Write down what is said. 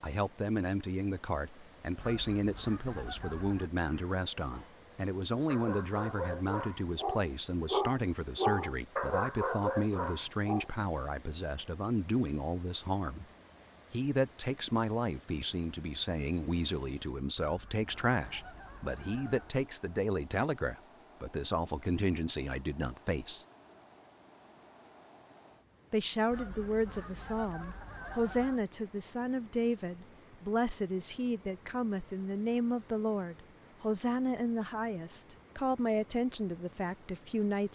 I helped them in emptying the cart and placing in it some pillows for the wounded man to rest on. And it was only when the driver had mounted to his place and was starting for the surgery that I bethought me of the strange power I possessed of undoing all this harm. "He that takes my life," he seemed to be saying wheezily to himself, "takes trash. But he that takes the Daily Telegraph." But this awful contingency I did not face. They shouted the words of the psalm, "Hosanna to the Son of David. Blessed is he that cometh in the name of the Lord. Hosanna in the highest," called my attention to the fact a few nights